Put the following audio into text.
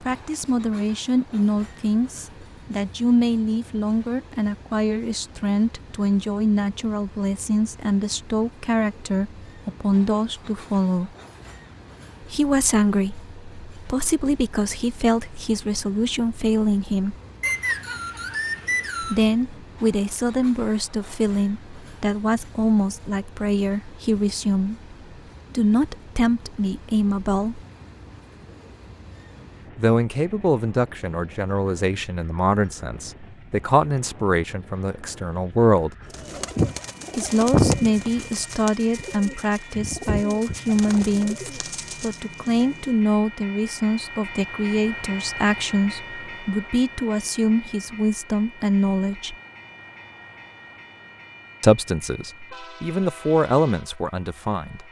Practice moderation in all things, that you may live longer and acquire strength to enjoy natural blessings and bestow character upon those to follow. He was angry, possibly because he felt his resolution failing him. Then, with a sudden burst of feeling that was almost like prayer, he resumed, "Do not tempt me, Amabel." Though incapable of induction or generalization in the modern sense, they caught an inspiration from the external world. His laws may be studied and practiced by all human beings, but to claim to know the reasons of the Creator's actions would be to assume his wisdom and knowledge. Substances, even the 4 elements, were undefined.